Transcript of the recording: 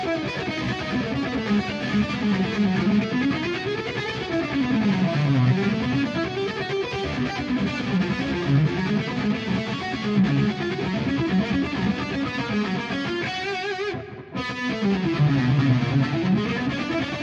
(no speech)